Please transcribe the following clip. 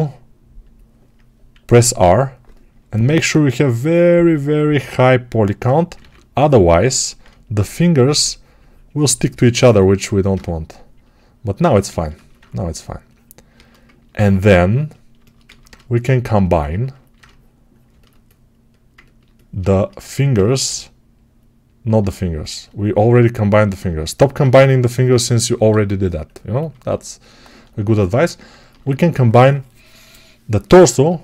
press R and make sure you have very high poly count, otherwise the fingers will stick to each other, which we don't want. But now it's fine. Now it's fine. And then we can combine the fingers, not the fingers. We already combined the fingers. Stop combining the fingers since you already did that. You know, that's a good advice. We can combine the torso